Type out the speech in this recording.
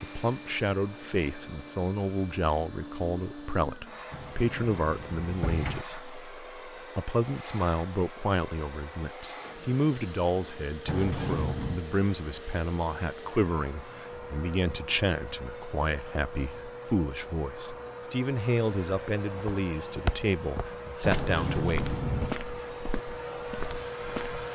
The plump-shadowed face and sullen-oval jowl recalled a prelate, patron of arts in the Middle Ages. A pleasant smile broke quietly over his lips. He moved a doll's head to and fro, the brims of his Panama hat quivering, and began to chant in a quiet, happy, foolish voice. Stephen hailed his upended valise to the table and sat down to wait.